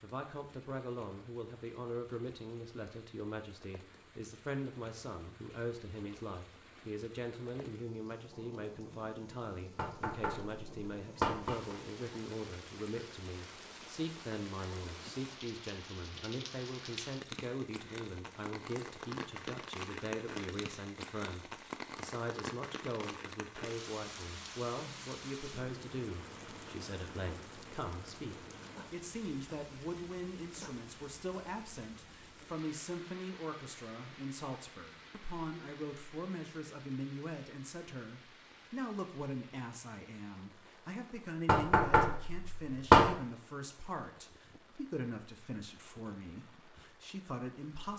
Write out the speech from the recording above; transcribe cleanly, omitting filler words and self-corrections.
The Viscount de Bragelonne, who will have the honor of remitting this letter to your majesty, is the friend of my son, who owes to him his life. He is a gentleman in whom your majesty may confide entirely, in case your majesty may have some verbal or written order to remit to me. Seek then, my lord, seek these gentlemen, and if they will consent to go with you to England, I will give to each a duchy the day that we reascend the throne, besides as much gold as would pave Whitehall. Well, what do you propose to do? She said at length. Come, speak. It seems that woodwind instruments were still absent from the symphony orchestra in Salzburg. Whereupon I wrote 4 measures of a minuet and said to her, "Now look what an ass I am. I have begun a minuet and can't finish even the first part. Be good enough to finish it for me." She thought it impossible